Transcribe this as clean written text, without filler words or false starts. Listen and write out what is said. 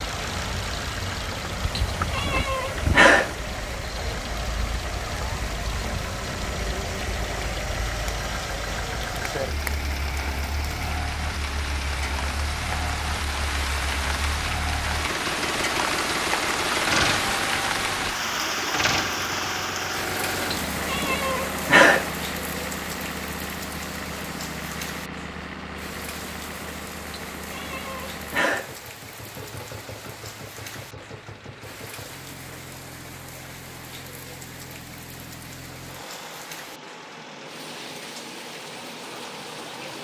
(no speech)